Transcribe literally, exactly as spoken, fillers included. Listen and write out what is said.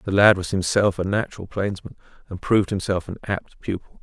The lad was himself a natural plainsman, and proved himself an apt pupil.